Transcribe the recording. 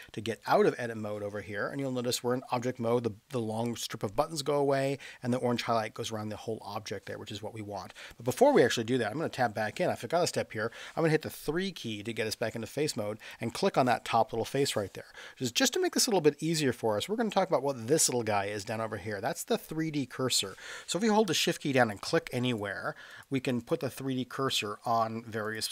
to get out of edit mode over here, and you'll notice we're in object mode. The long strip of buttons go away, and the orange highlight goes around the whole object there, which is what we want. But before we actually do that, I'm going to tap back in. I forgot a step here. I'm going to hit the 3 key to get us back into face mode and click on that top little face right there. Just to make this a little bit easier for us, we're going to talk about what this little guy is down over here. That's the 3D cursor. So if we hold the shift key down and click anywhere, we can put the 3D cursor on various